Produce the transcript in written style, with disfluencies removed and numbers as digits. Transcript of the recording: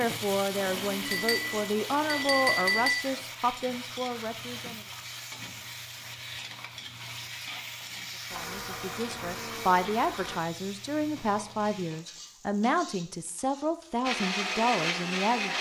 Therefore, they are going to vote for the Honorable Erastus Hopkins for representative of the district by the advertisers during the past 5 years, amounting to several thousands of dollars in the aggregate.